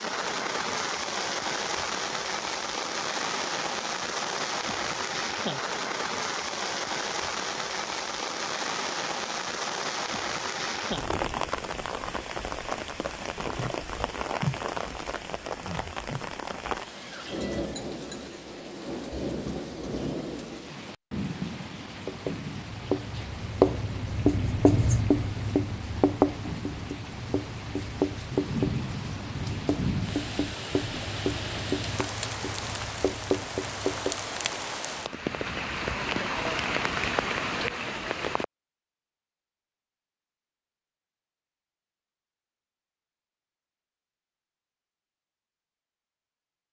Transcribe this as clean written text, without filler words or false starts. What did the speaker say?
(no speech)